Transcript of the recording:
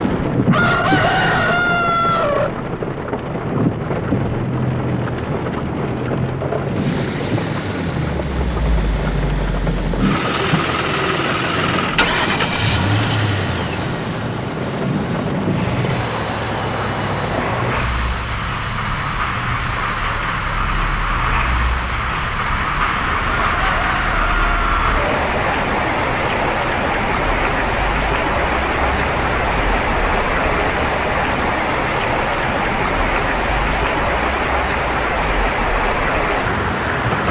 (no speech)